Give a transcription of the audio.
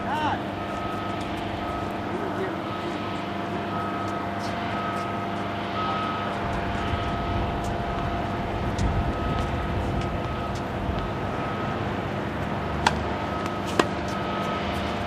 (no speech)